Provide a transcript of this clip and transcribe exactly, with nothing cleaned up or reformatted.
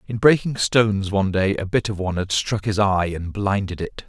In breaking stones one day, a bit of one had struck his eye and blinded it.